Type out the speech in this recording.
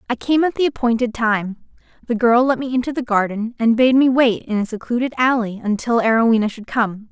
I came at the appointed time. The girl let me into the garden and bade me wait in a secluded alley until Arowhena should come.